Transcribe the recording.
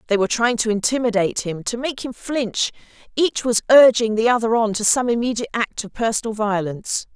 They were trying to intimidate him, to make him flinch. Each was urging the other on to some immediate act of personal violence.